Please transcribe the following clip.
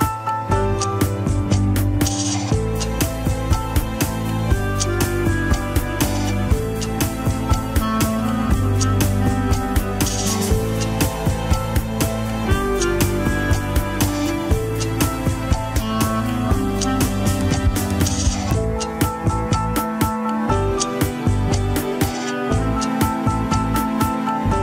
(no speech)